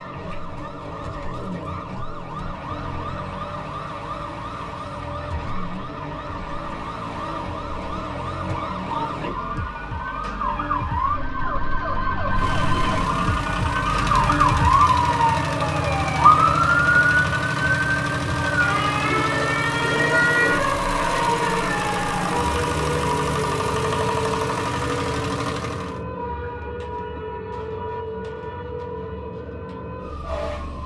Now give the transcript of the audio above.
(no speech)